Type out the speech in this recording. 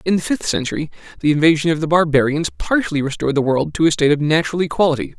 In the 5th century, the invasion of the barbarians partially restored the world to a state of natural equality,